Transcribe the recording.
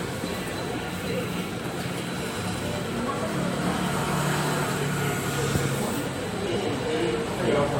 (no speech)